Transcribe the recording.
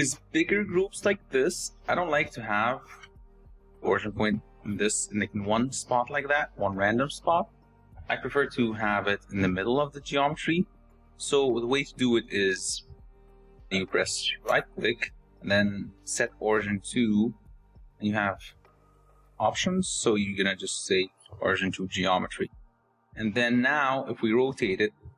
bigger groups like this, I don't like to have origin point in one spot like that, one random spot. I prefer to have it in the middle of the geometry. So the way to do it is you press right click and then set origin to, and you have options. So you're gonna just say origin to geometry. And then now if we rotate it,